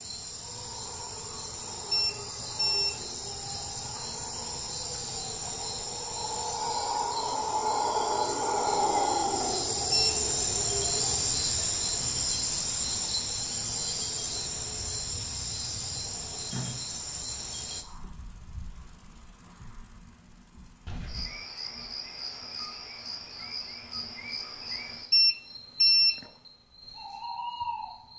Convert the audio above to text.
(no speech)